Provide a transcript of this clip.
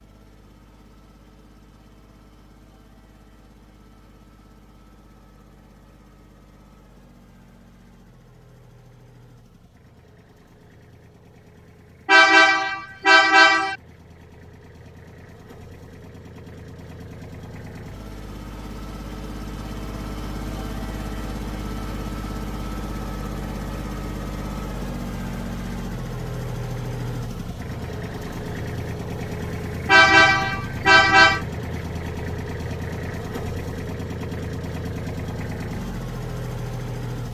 (no speech)